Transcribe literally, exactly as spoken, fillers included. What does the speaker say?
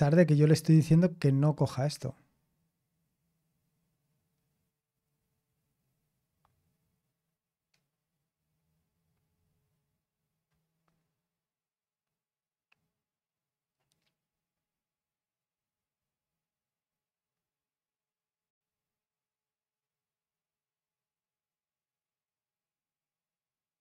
tarde que yo le estoy diciendo que no coja esto.